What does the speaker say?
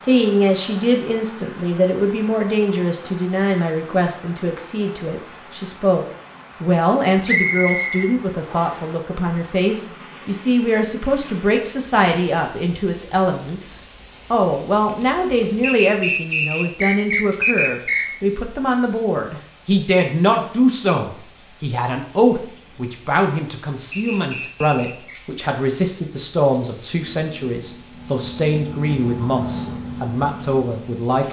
seeing as she did instantly that it would be more dangerous to deny my request than to accede to it. She spoke. "Well," answered the girl student with a thoughtful look upon her face, "you see, we are supposed to break society up into its elements." "Oh, well, nowadays nearly everything, you know, is done into a curve. We put them on the board." "He dared not do so. He had an oath which bound him to concealment." Granite, which had resisted the storms of 2 centuries, though stained green with moss, and mapped over with lichen